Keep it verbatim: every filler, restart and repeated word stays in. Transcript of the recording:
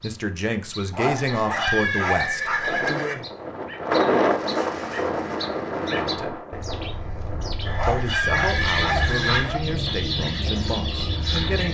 Mister Jenks was gazing off toward the west. Devoted several hours to arranging their staterooms and bunks and getting